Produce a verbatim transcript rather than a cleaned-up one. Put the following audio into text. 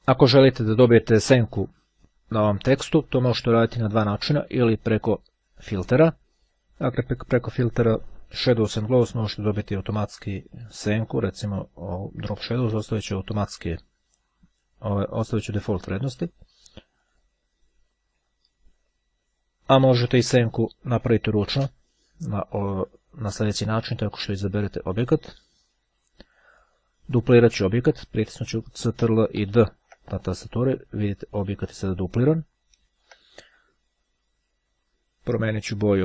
Ako želite da dobijete senku na ovom tekstu, to možete raditi na dva načina, ili preko filtera. Dakle, preko filtera Shadows and Glows možete dobiti automatski senku, recimo Drop Shadows, ostavit ću automatski, ostavit ću default vrednosti. A možete i senku napraviti ručno na, na sljedeći način, tako što izaberete objekat. Duplirat ću objekat, pritisnut ću Ctrl i D na tastaturi, vidite objekat je sada dupliran. Promijenit ću boju